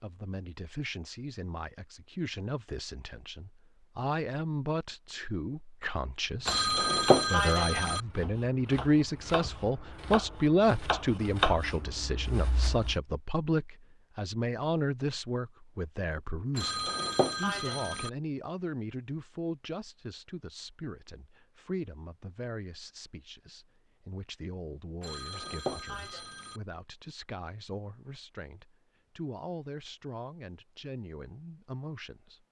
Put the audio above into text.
of the many deficiencies in my execution of this intention, I am but too conscious. Whether I have been in any degree successful must be left to the impartial decision of such of the public as may honor this work with their perusal. Least of all can any other meter do full justice to the spirit and freedom of the various speeches in which the old warriors give utterance, without disguise or restraint, to all their strong and genuine emotions.